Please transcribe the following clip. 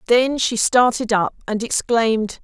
Then she started up and exclaimed,